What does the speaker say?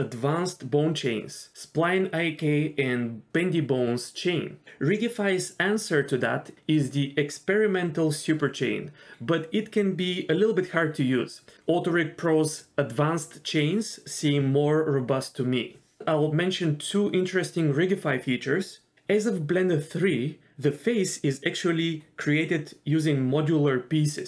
Advanced Bone Chains, Spline IK and Bendy Bones chain. Rigify's answer to that is the experimental superchain, but it can be a little bit hard to use. Autorig Pro's advanced chains seem more robust to me. I'll mention two interesting Rigify features. As of Blender 3, the face is actually created using modular pieces.